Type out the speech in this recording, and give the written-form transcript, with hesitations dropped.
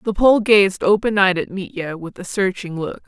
The Pole gazed open-eyed at Mitya with a searching look.